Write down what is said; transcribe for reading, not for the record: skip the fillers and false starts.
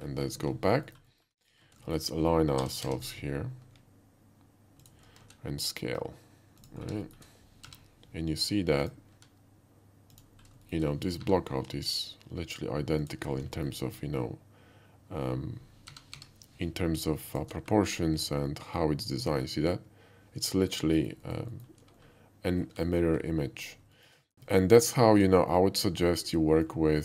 And let's go back. Let's align ourselves here and scale, right? And you see that, you know, this blockout is literally identical in terms of, you know, in terms of proportions and how it's designed. See that? It's literally a mirror image. And that's how, you know, I would suggest you work with